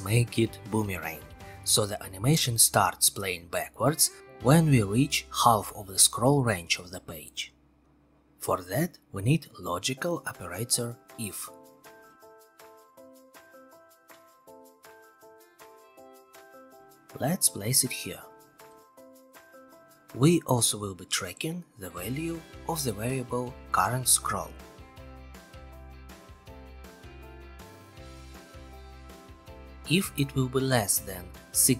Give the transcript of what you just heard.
make it boomerang, so the animation starts playing backwards when we reach half of the scroll range of the page. For that, we need logical operator if. Let's place it here. We also will be tracking the value of the variable current scroll. If it will be less than 6